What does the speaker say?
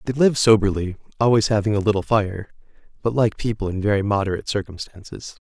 They lived soberly, always having a little fire, but like people in very moderate circumstances.